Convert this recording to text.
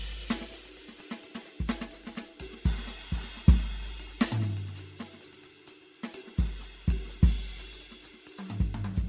(no speech)